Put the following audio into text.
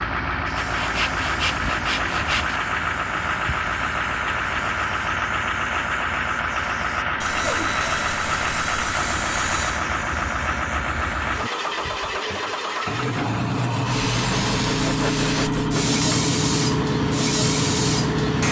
(no speech)